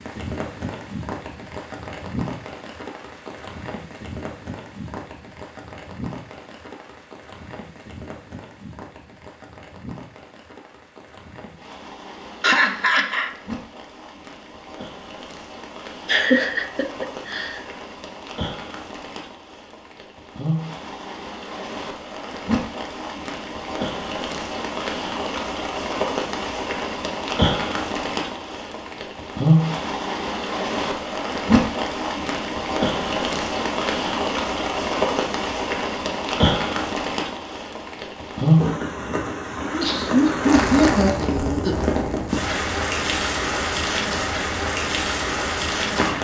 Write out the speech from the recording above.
(no speech)